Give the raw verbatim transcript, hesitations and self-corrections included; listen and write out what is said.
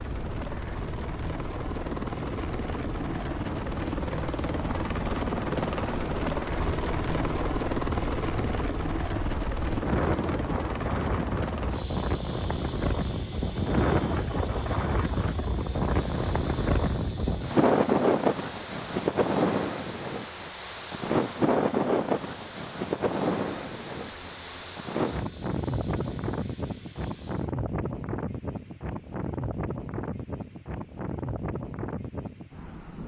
(no speech)